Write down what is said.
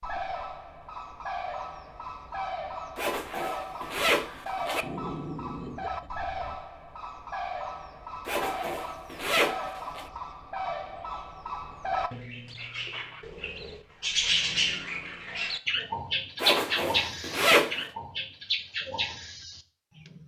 (no speech)